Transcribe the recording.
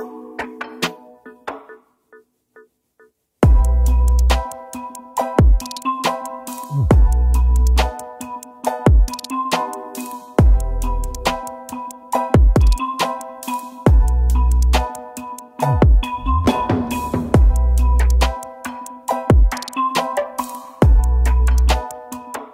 (no speech)